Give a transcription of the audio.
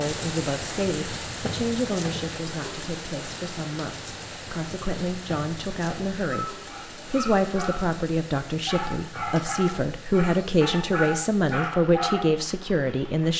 As above stated, a change of ownership was not to take place for some months. Consequently, John took out in a hurry. His wife was the property of Dr. Shipley, of Seaford, who had occasion to raise some money for which he gave security in the